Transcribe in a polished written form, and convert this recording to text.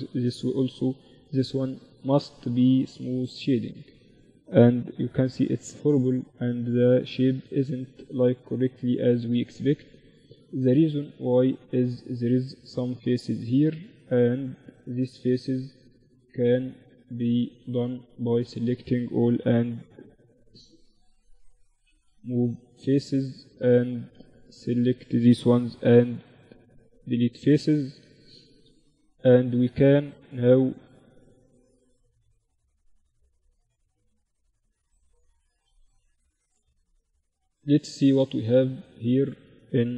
this one must be smooth shading, and you can see it's horrible and the shape isn't like correctly as we expect. The reason why is there is some faces here, and these faces can be done by selecting all and move faces and select these ones and delete faces, and we can now let's see what we have here in